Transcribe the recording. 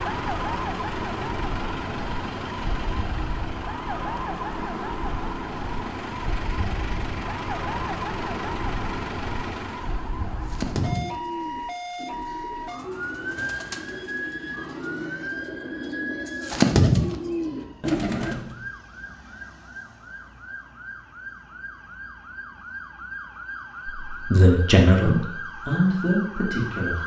The general and the particular.